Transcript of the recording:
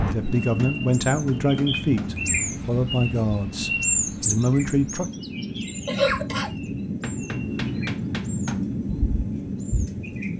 The Deputy Governor went out with dragging feet, followed by guards. His momentary